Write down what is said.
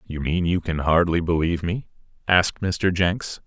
"You mean you can hardly believe me?" asked Mr. Jenks.